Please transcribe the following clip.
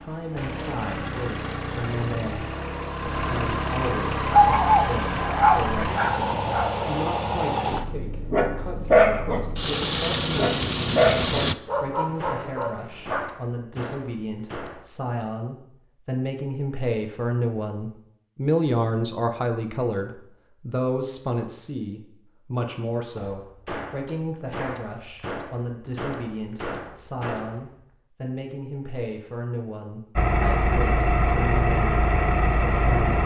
Time and tide waits for no man, and always for one. Do not fight with fate. Cut through the quest with sharp knife, striking with the hairbrush on the disobedient scion, then making him pay for a new one. Mill yarns are highly colored, those spun at sea much more so. Breaking with the hairbrush on the disobedient scion, then making him pay for a new one.